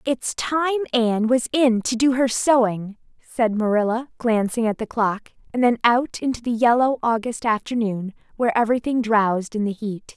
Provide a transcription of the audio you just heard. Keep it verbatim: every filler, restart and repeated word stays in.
"It's time Anne was in to do her sewing," said Marilla, glancing at the clock, and then out into the yellow August afternoon where everything drowsed in the heat.